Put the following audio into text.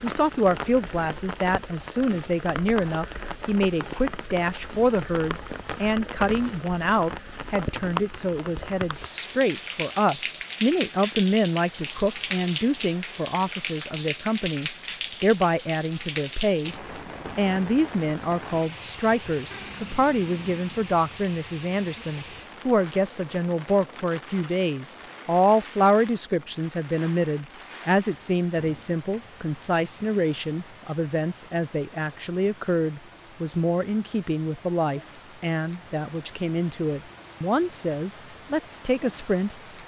We saw through our field glasses that, as soon as they got near enough, he made a quick dash for the herd, and cutting one out, had turned it so it was headed straight for us. Many of the men liked to cook and do things for officers of their company, thereby adding to their pay, and these men are called strikers. The party was given for Dr. and Mrs. Anderson, who are guests of General Bourke for a few days. All flowery descriptions have been omitted, as it seemed that a simple, concise narration of events as they actually occurred was more in keeping with the life and that which came into it. One says, "Let's take a sprint